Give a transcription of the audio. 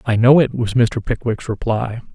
"I know it," was Mr. Pickwick's reply.